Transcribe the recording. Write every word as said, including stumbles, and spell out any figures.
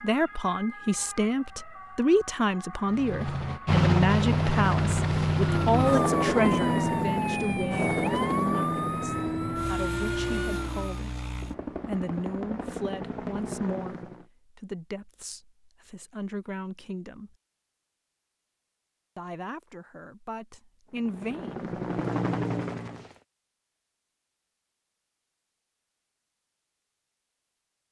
Thereupon he stamped three times upon the earth, and the magic palace, with all its treasures, vanished away into the nothingness out of which he had called it, and the gnome fled once more to the depths of his underground kingdom. Dive after her, but in vain.